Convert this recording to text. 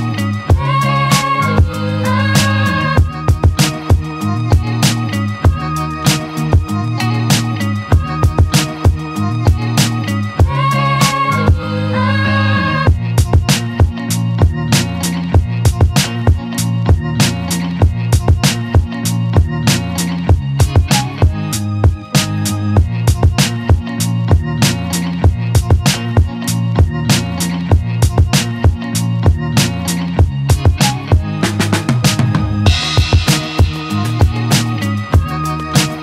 (no speech)